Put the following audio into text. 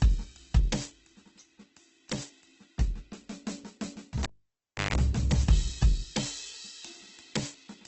(no speech)